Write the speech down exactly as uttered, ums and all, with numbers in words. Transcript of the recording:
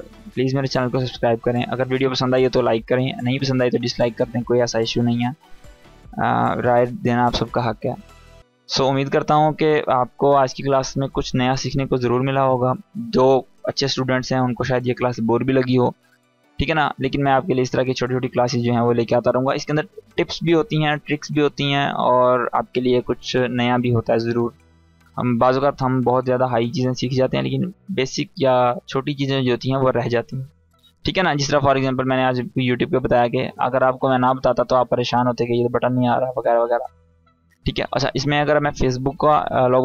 Please मेरे channel को subscribe करें। अगर वीडियो पसंद आई हो तो लाइक करें, नहीं पसंद आई तो डिसलाइक कर दें, कोई ऐसा इशू नहीं है, राय देना आप सबका हक है। सो उम्मीद करता हूँ कि आपको आज की क्लास में कुछ नया सीखने को ज़रूर मिला होगा। जो अच्छे स्टूडेंट्स हैं उनको शायद ये क्लास बोर भी लगी हो, ठीक है ना, लेकिन मैं आपके लिए इस तरह की छोटी छोटी क्लासेस जो हैं वो लेके आता रहूँगा। इसके अंदर टिप्स भी होती हैं, ट्रिक्स भी होती हैं और आपके लिए कुछ नया भी होता है ज़रूर। हम बाज़ औक़ात हम बहुत ज़्यादा हाई चीज़ें सीख जाते हैं लेकिन बेसिक या छोटी चीज़ें जो होती हैं वो रह जाती हैं, ठीक है ना। जिस तरह फॉर एग्जांपल मैंने आज यूट्यूब पे बताया कि अगर आपको मैं ना बताता तो आप परेशान होते कि ये बटन नहीं आ रहा वगैरह वगैरह, ठीक है। अच्छा, इसमें अगर मैं फेसबुक का